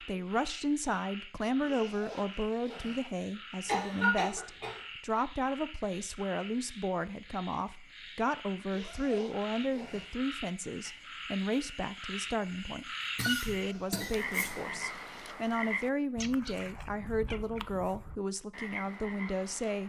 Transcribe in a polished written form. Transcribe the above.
They rushed inside, clambered over or burrowed through the hay, as suited them best, dropped out of a place where a loose board had come off, got over, through, or under the 3 fences, and raced back to the starting point. One period was the baker's horse, and on a very rainy day I heard the little girl who was looking out of the window say,